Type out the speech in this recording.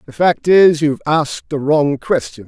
The fact is, you've asked the wrong question.